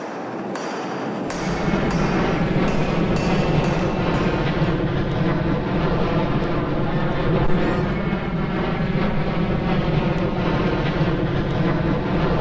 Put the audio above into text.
(no speech)